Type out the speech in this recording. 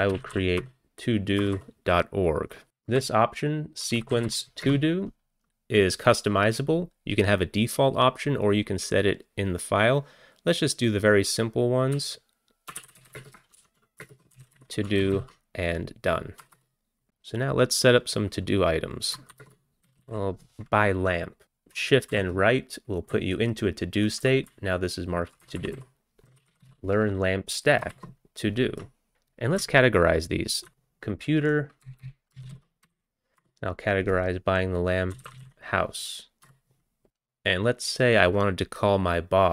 I will create todo.org. This option, sequence todo, is customizable. You can have a default option or you can set it in the file. Let's just do the very simple ones. To do and done. So now let's set up some to-do items. Well, by lamp. Shift and right will put you into a to-do state. Now this is marked to do. Learn lamp stack, to do. And let's categorize these. Computer. I'll categorize buying the lamp house. And let's say I wanted to call my boss